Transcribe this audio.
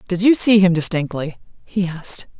Did you see him distinctly?" he asked.